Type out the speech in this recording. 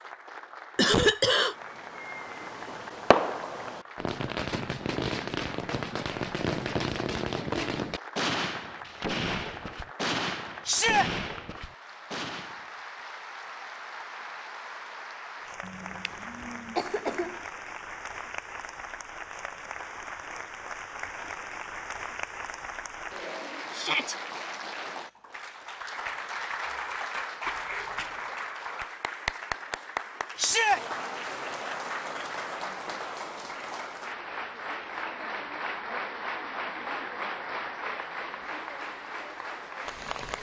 Shit! Shit! Shit!